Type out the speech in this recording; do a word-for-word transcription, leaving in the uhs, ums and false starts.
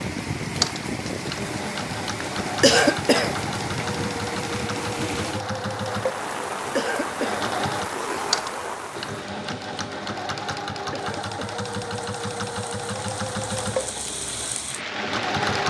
(no speech)